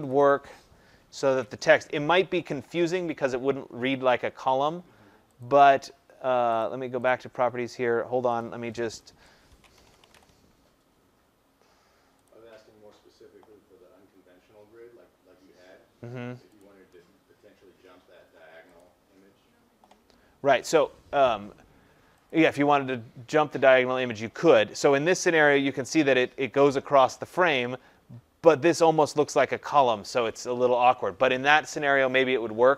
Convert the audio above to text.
work so that the text, it might be confusing because it wouldn't read like a column, but let me go back to properties here. Hold on, let me just. I was asking more specifically for the unconventional grid like you had. Mm-hmm. If you wanted to potentially jump that diagonal image. Right, so yeah, if you wanted to jump the diagonal image, you could. So in this scenario, you can see that it goes across the frame, but this almost looks like a column, so it's a little awkward. But in that scenario, maybe it would work.